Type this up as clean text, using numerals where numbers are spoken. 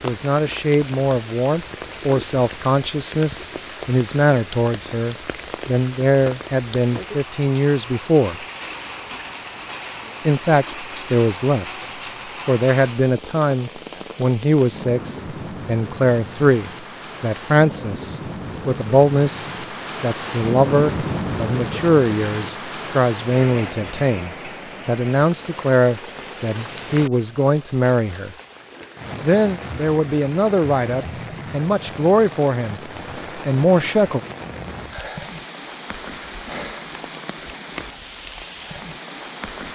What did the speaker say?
There was not a shade more of warmth or self-consciousness in his manner towards her than there had been 15 years before. In fact, there was less, for there had been a time when he was 6 and Clara 3, that Frances, with a boldness that the lover of maturer years tries vainly to attain, had announced to Clara that he was going to marry her. Then there would be another write-up, and much glory for him, and more shekel.